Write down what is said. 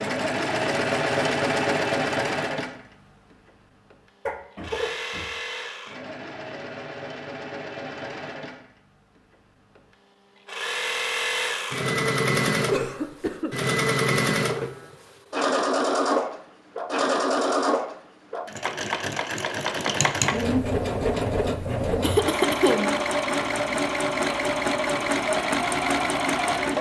(no speech)